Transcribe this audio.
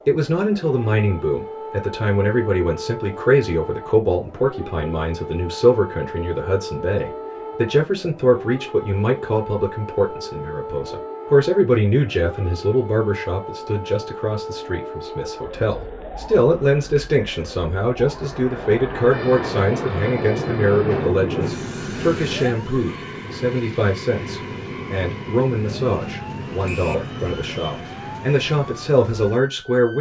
It was not until the mining boom, at the time when everybody went simply crazy over the cobalt and porcupine mines of the new silver country near the Hudson Bay, that Jefferson Thorpe reached what you might call public importance in Mariposa. Of course, everybody knew Jeff and his little barber shop that stood just across the street from Smith's Hotel. Still, it lends distinction somehow, just as do the faded cardboard signs that hang against the mirror with the legends Turkish shampoo, 75 cents, and Roman massage, $1, front of the shop. And the shop itself has a large square